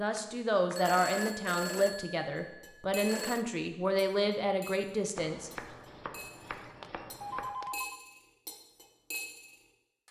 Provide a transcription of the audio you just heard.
Thus do those that are in the towns live together, but in the country, where they live at a great distance,